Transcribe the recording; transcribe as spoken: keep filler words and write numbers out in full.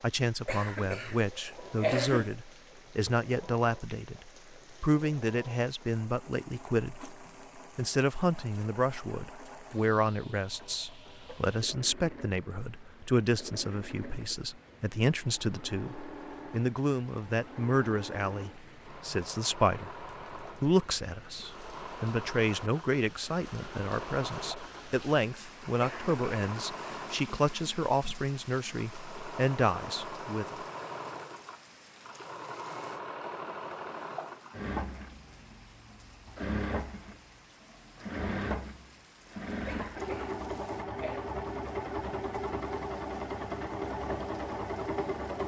I chance upon a web which, though deserted, is not yet dilapidated, proving that it has been but lately quitted. Instead of hunting in the brushwood whereon it rests, let us inspect the neighborhood to a distance of a few paces. At the entrance to the tube, in the gloom of that murderous alley, sits the spider, who looks at us, and betrays no great excitement at our presence. At length, when October ends, she clutches her offspring's nursery and dies with it.